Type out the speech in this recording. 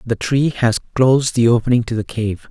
The tree has closed the opening to the cave.